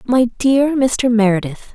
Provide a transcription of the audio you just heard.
My dear Mr. Meredith,